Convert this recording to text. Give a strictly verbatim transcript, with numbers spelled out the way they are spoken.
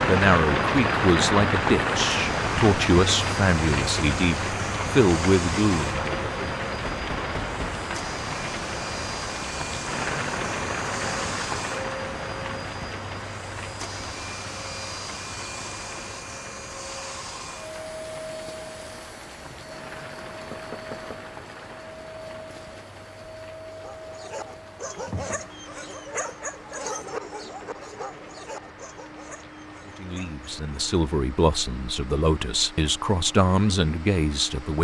The narrow creek was like a ditch, tortuous, fabulously deep, filled with gloom. Leaves and the silvery blossoms of the lotus, his crossed arms and gazed at the